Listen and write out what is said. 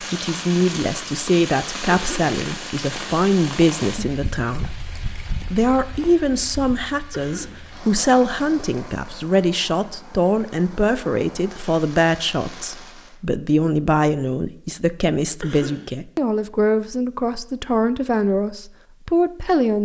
It is needless to say that cap selling is a fine business in the town. There are even some hatters who sell hunting caps ready shot, torn and perforated for the bad shots. But the only buyer known is the chemist Bezuquet. The olive groves and across the torrent of Aneros, toward Pelion